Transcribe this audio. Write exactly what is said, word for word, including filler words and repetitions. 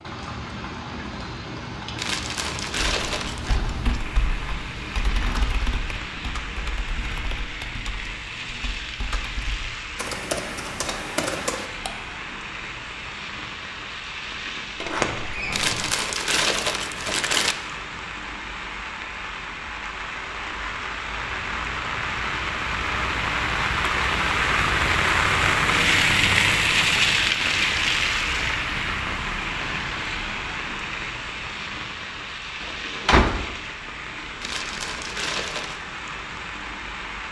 (no speech)